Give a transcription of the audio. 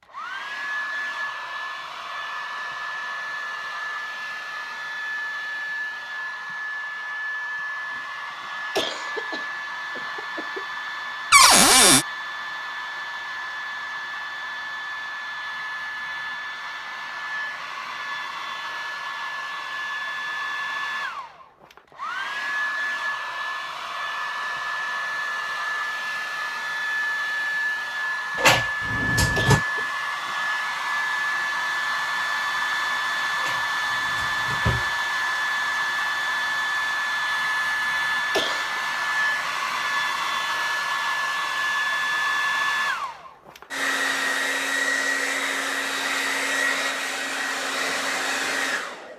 (no speech)